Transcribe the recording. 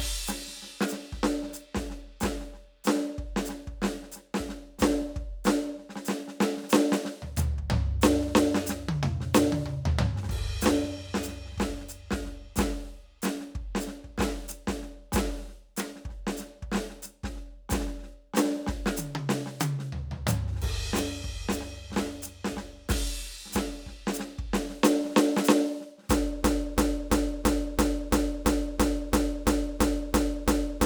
(no speech)